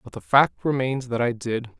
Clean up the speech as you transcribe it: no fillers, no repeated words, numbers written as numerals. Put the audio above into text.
but the fact remains that I did.